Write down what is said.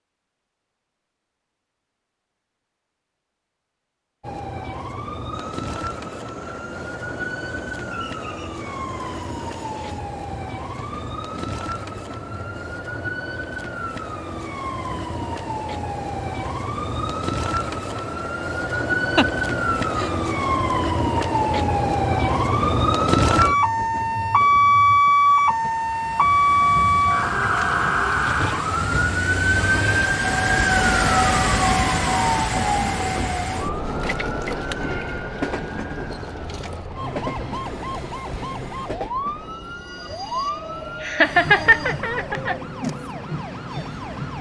(no speech)